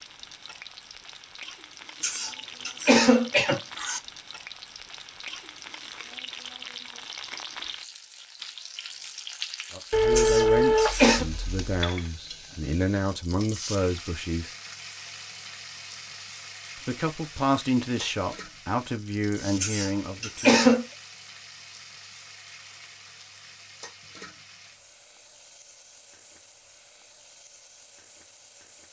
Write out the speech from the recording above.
Up the hill they went, into the downs, and in and out among the furze bushes. The couple passed into this shop, out of view and hearing of the two.